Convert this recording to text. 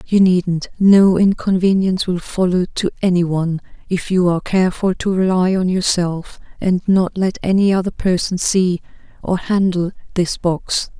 You needn't. No inconvenience will follow to anyone if you are careful to rely on yourself and not let any other person see or handle this box.